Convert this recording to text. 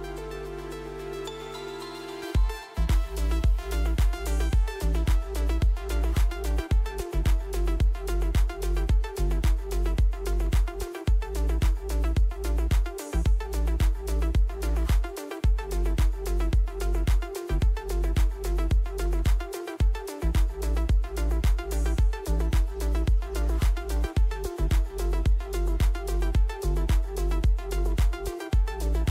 (no speech)